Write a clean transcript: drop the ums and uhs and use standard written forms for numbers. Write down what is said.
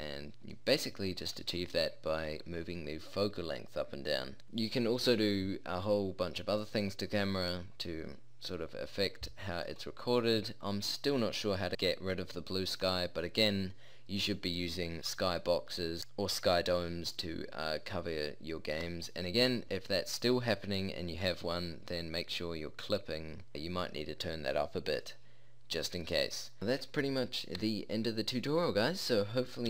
and you basically just achieve that by moving the focal length up and down. You can also do a whole bunch of other things to camera to sort of affect how it's recorded. I'm still not sure how to get rid of the blue sky, but again, you should be using sky boxes or sky domes to cover your games. And again, if that's still happening and you have one, then make sure you're clipping. You might need to turn that up a bit, just in case. That's pretty much the end of the tutorial, guys, so hopefully